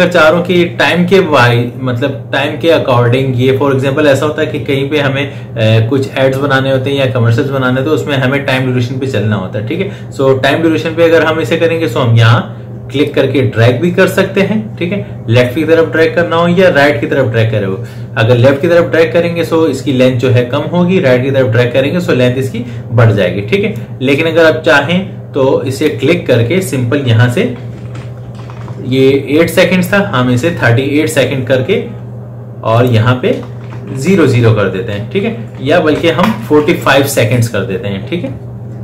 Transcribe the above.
चारों की टाइम के मतलब टाइम के अकॉर्डिंग ये फॉर एग्जांपल ऐसा होता है कि कहीं पे हमें कुछ एड्स बनाने होते हैं या कमर्शियल्स बनाने होते हैं, उसमें हमें टाइम ड्यूरेशन पे चलना होता है, ठीक है। सो टाइम ड्यूरेशन पे अगर हम इसे करेंगे सो हम यहाँ क्लिक करके ड्रैग भी कर सकते हैं, ठीक है। लेफ्ट की तरफ ड्रैग करना हो या राइट की तरफ ड्रैग करे हो। अगर लेफ्ट की तरफ ड्रैग करेंगे सो इसकी लेंथ जो है कम होगी, राइट की तरफ ड्रैग करेंगे सो लेंथ इसकी बढ़ जाएगी, ठीक है। लेकिन अगर आप चाहें तो इसे क्लिक करके सिंपल यहां से ये 8 सेकेंड्स था, हम इसे 38 सेकेंड करके और यहाँ पे 0 0 कर देते हैं, ठीक है। या बल्कि हम 45 सेकेंड्स कर देते हैं, ठीक है।